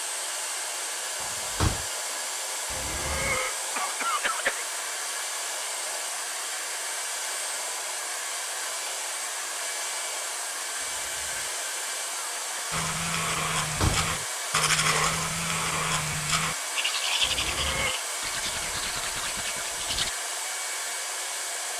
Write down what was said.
(no speech)